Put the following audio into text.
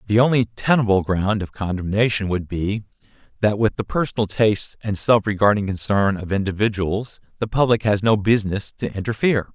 The only tenable ground of condemnation would be that with the personal tastes and self-regarding concern of individuals, the public has no business to interfere.